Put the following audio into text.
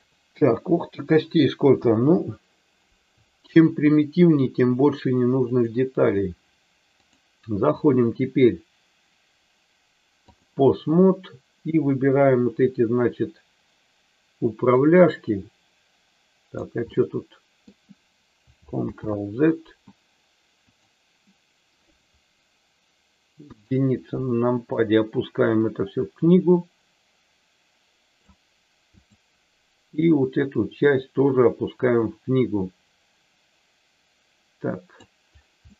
Так, ух-то, костей сколько. Ну, чем примитивнее, тем больше ненужных деталей. Заходим теперь по СМОД и выбираем вот эти, значит, управляшки. Так, а что тут? Ctrl-Z. Единица на нампаде. Опускаем это все в книгу. И вот эту часть тоже опускаем в книгу. Так.